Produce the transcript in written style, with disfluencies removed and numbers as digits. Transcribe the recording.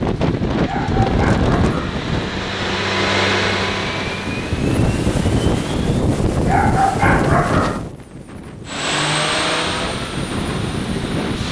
(no speech)